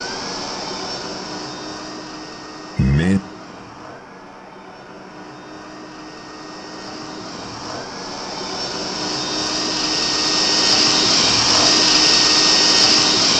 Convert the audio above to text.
(no speech)